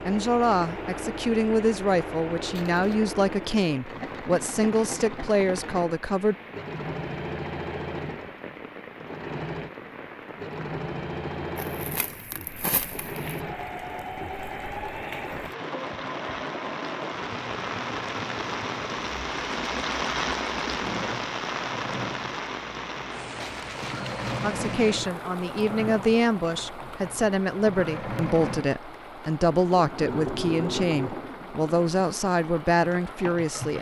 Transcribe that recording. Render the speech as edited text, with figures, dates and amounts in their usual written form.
Enjolras, executing with his rifle, which he now used like a cane, what single-stick players call the covered... intoxication on the evening of the ambush had set him at liberty and bolted it, and double-locked it with key and chain, while those outside were battering furiously